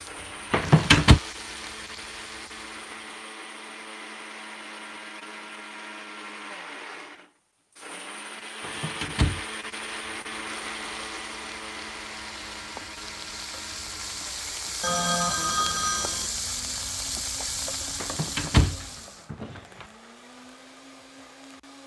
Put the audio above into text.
(no speech)